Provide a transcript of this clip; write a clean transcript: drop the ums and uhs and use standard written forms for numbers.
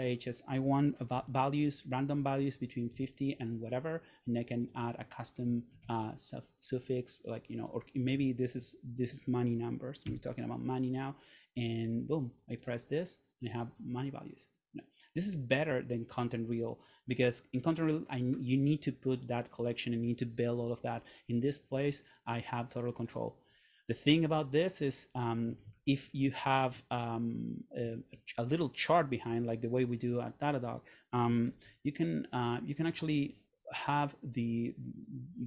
I want values, random values between 50 and whatever, and I can add a custom suffix, like, you know, or maybe this is money numbers. We're talking about money now, and boom, I press this and I have money values. No. This is better than Content Reel, because in Content Reel, you need to put that collection and you need to build all of that. In this place, I have total control. The thing about this is, if you have a little chart behind, like the way we do at Datadog, you can actually have the